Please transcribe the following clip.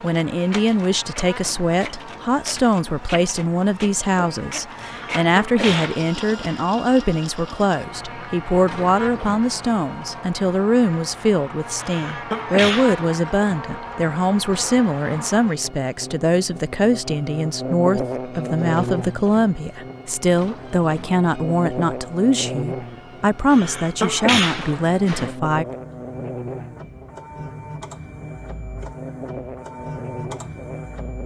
When an Indian wished to take a sweat, hot stones were placed in one of these houses, and after he had entered and all openings were closed, he poured water upon the stones until the room was filled with steam. Their wood was abundant. Their homes were similar in some respects to those of the coast Indians north of the mouth of the Columbia. Still, though I cannot warrant not to lose you, I promise that you shall not be led into fire.